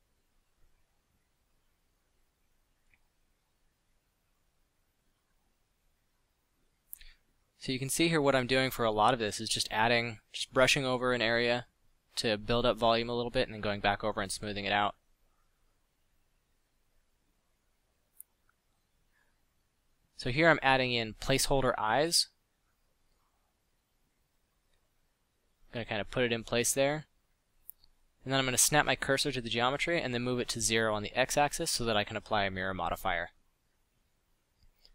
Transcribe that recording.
So you can see here what I'm doing for a lot of this is just brushing over an area to build up volume a little bit and then going back over and smoothing it out. So here I'm adding in placeholder eyes. I'm going to kind of put it in place there. And then I'm going to snap my cursor to the geometry and then move it to 0 on the x-axis so that I can apply a mirror modifier.